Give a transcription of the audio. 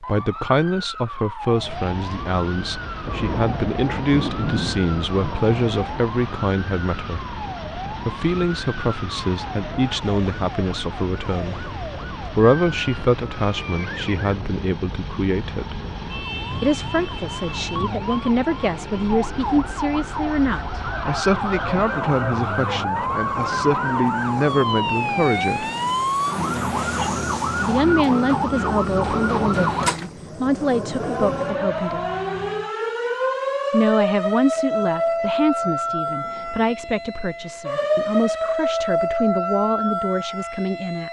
By the kindness of her first friends, the Allens, she had been introduced into scenes where pleasures of every kind had met her. Her feelings, her preferences, had each known the happiness of a return. Wherever she felt attachment, she had been able to create it. "It is frightful," said she, "that one can never guess whether you are speaking seriously or not." "I certainly cannot return his affection, and I certainly never meant to encourage it." The young man leant with his elbow on the window frame. Montalais took a book and opened it. "No, I have one suit left, the handsomest even, but I expect to purchase it," and almost crushed her between the wall and the door she was coming in at.